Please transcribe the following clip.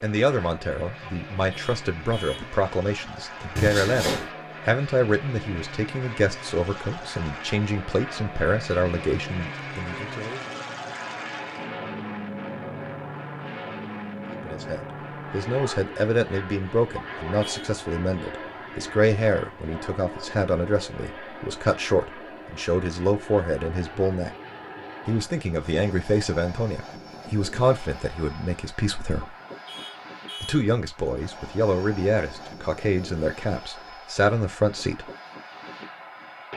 And the other Montero, my trusted brother of the proclamations, the Guerrillero. Haven't I written that he was taking the guests' overcoats and changing plates in Paris at our legation in Italy? In his head. His nose had evidently been broken and not successfully mended. His grey hair, when he took off his hat unaddressingly, was cut short and showed his low forehead and his bull neck. He was thinking of the angry face of Antonia. He was confident that he would make his peace with her. The two youngest boys, with yellow Ribieras, cockades in their caps, sat on the front seat.